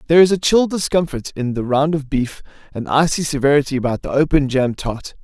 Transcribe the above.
There is a chill discomfort in the round of beef, an icy severity about the open jam tart.